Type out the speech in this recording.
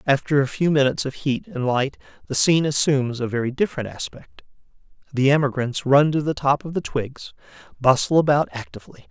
After a few minutes of heat and light, the scene assumes a very different aspect. The emigrants run to the top of the twigs, bustle about actively,